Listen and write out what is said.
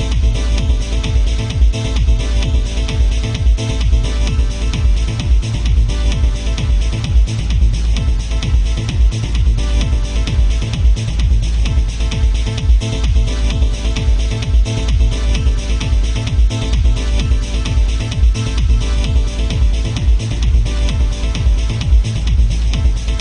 (no speech)